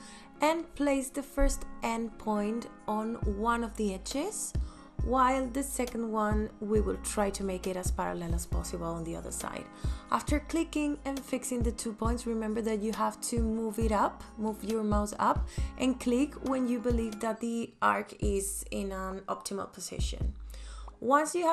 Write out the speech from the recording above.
and place the first end point on one of the edges, while the second one we will try to make it as parallel as possible on the other side. After clicking and fixing the 2 points, remember that you have to move your mouse up and click when you believe that the arc is in an optimal position. Once you have